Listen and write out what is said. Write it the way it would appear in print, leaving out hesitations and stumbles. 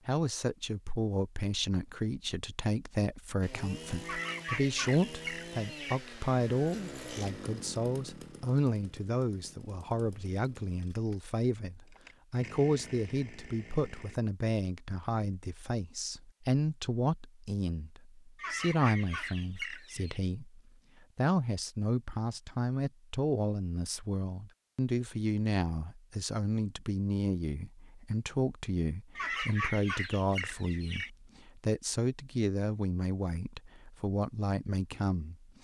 How is such a poor, passionate creature to take that for a comfort? To be short, they occupy it all, like good souls, only to those that were horribly ugly and ill-favoured. I caused their head to be put within a bag to hide their face. And to what end? Said I, my friend, said he, thou hast no pastime at all in this world. What I can do for you now is only to be near you, and talk to you, and pray to God for you, that so together we may wait for what light may come,